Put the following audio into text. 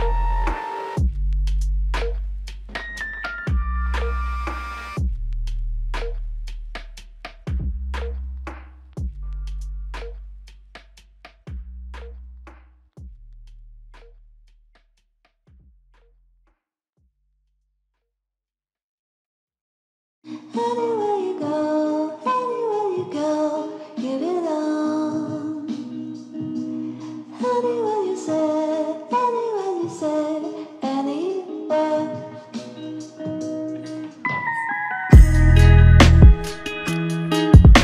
Anywhere you go, give it on. Anywhere you say, anywhere.